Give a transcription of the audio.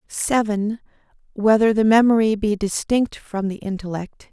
7. Whether the memory be distinct from the intellect,